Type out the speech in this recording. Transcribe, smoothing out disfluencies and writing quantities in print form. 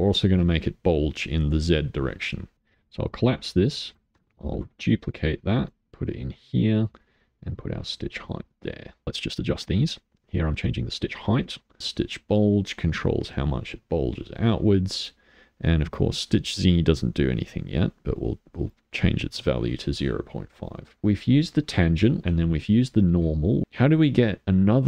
We're also going to make it bulge in the Z direction. So I'll collapse this. I'll duplicate that, put it in here, and put our stitch height there. Let's just adjust these. Here I'm changing the stitch height. Stitch bulge controls how much it bulges outwards. And of course, stitch Z doesn't do anything yet, but we'll change its value to 0.5. We've used the tangent and then we've used the normal. How do we get another